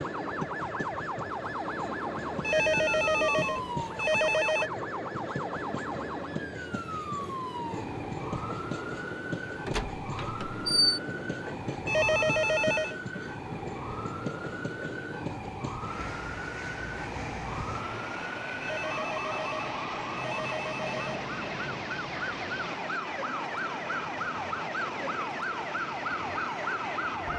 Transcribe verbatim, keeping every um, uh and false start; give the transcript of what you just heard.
(no speech)